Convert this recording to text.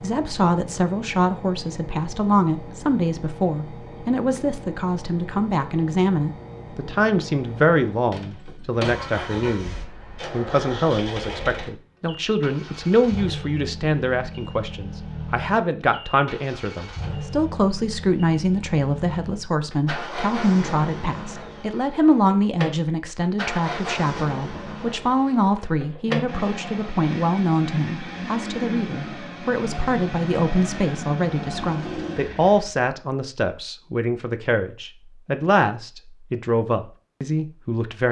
Zeb saw that several shod horses had passed along it some days before, and it was this that caused him to come back and examine it. The time seemed very long, till the next afternoon, when Cousin Helen was expected. Now children, it's no use for you to stand there asking questions. I haven't got time to answer them. Still closely scrutinizing the trail of the Headless Horseman, Calhoun trotted past. It led him along the edge of an extended tract of chaparral, which following all three, he had approached to the point well known to him, as to the reader, where it was parted by the open space already described. They all sat on the steps, waiting for the carriage. At last, it drove up. Daisy, who looked very